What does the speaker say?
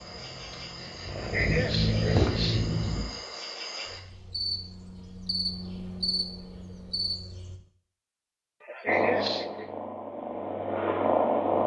(no speech)